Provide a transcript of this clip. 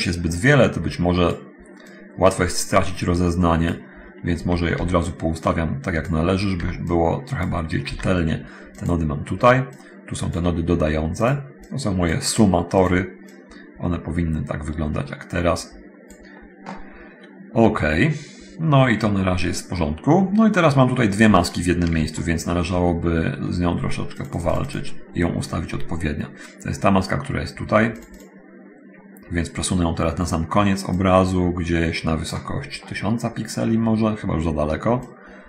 się zbyt wiele, to być może łatwo jest stracić rozeznanie, więc może je od razu poustawiam tak jak należy, żeby było trochę bardziej czytelnie. Te nody mam tutaj, tu są te nody dodające, to są moje sumatory, one powinny tak wyglądać jak teraz. OK, no i to na razie jest w porządku. No i teraz mam tutaj dwie maski w jednym miejscu, więc należałoby z nią troszeczkę powalczyć i ją ustawić odpowiednio. To jest ta maska, która jest tutaj. Więc przesunę ją teraz na sam koniec obrazu, gdzieś na wysokość 1000 pikseli może, chyba już za daleko.